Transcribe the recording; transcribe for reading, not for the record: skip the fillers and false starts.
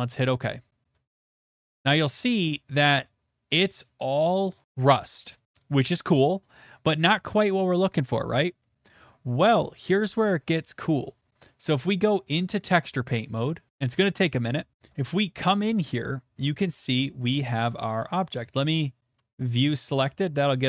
Let's hit OK. Now you'll see that it's all Rust, which is cool, but not quite what we're looking for, right? Well, here's where it gets cool. So if we go into texture paint mode, and it's going to take a minute. If we come in here, you can see we have our object. Let me view selected. That'll get